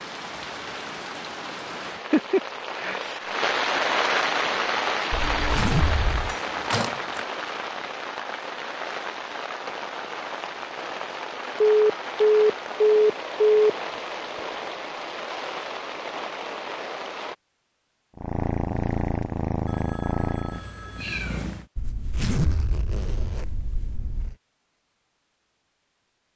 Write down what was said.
(no speech)